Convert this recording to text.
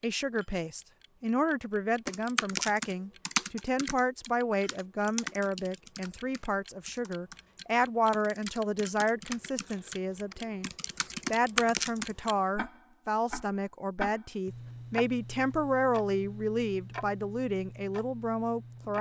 A sugar paste. In order to prevent the gum from cracking, to 10 parts by weight of gum arabic and 3 parts of sugar, add water until the desired consistency is obtained. Bad breath from catarrh, foul stomach, or bad teeth may be temporarily relieved by diluting a little bromochloride